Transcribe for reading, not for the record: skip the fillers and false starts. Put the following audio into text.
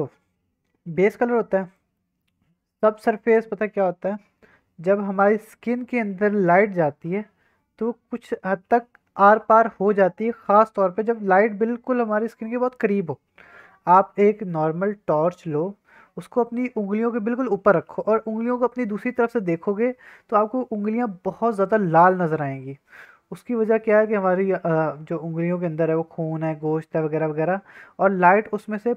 तो base colour होता है। सब सरफेस पता क्या होता है, जब हमारी स्किन के अंदर लाइट जाती है तो कुछ हद तक आर पार हो जाती है, ख़ास तौर पे जब लाइट बिल्कुल हमारी स्किन के बहुत करीब हो। आप एक नॉर्मल टॉर्च लो, उसको अपनी उंगलियों के बिल्कुल ऊपर रखो और उंगलियों को अपनी दूसरी तरफ से देखोगे तो आपको उंगलियां बहुत ज़्यादा लाल नज़र आएंगी। उसकी वजह क्या है कि हमारी जो उंगलियों के अंदर है वो खून है, गोश्त है वगैरह वगैरह, और लाइट उसमें से